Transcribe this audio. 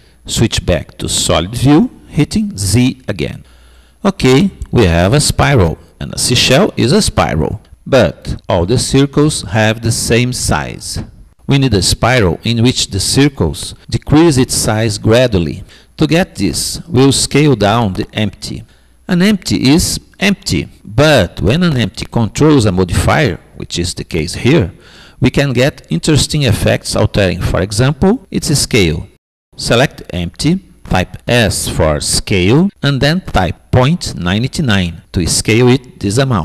Switch back to solid view, hitting Z again. Okay, we have a spiral, and a seashell is a spiral, but all the circles have the same size. We need a spiral in which the circles decrease its size gradually. To get this, we'll scale down the empty. An empty is empty, but when an empty controls a modifier, which is the case here, we can get interesting effects altering, for example, its scale. Select empty, type S for scale, and then type 0.99 to scale it this amount.